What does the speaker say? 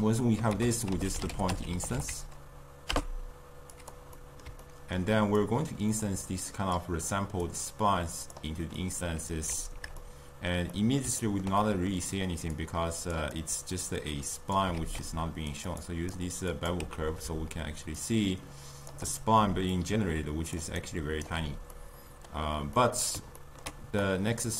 once we have this, we just point instance, and then we're going to instance this kind of resampled splice into the instances, and immediately we do not really see anything because it's just a spline which is not being shown. So use this bevel curve so we can actually see the spline being generated, which is actually very tiny. But the next